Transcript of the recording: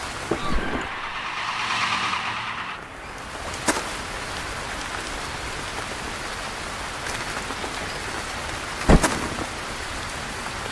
(no speech)